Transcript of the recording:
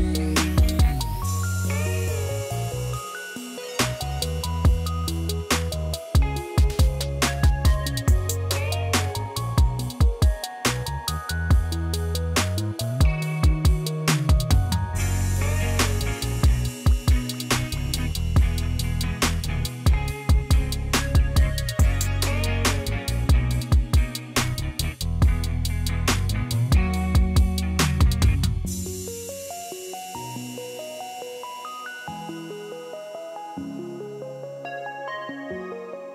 (no speech)